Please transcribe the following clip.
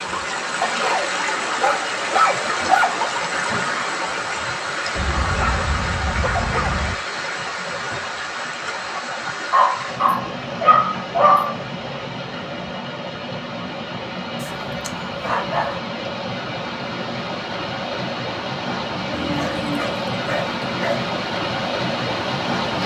(no speech)